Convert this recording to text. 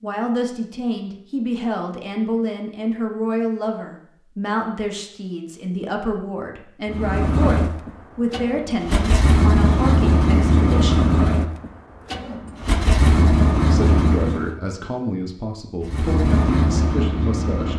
While thus detained, he beheld Anne Boleyn and her royal lover mount their steeds in the upper ward and ride forth with their attendants on a hawking expedition. Said the driver as calmly as possible, pulling out the insufficient mustache